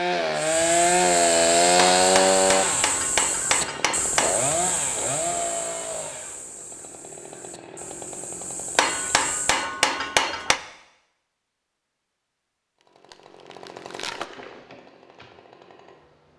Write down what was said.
(no speech)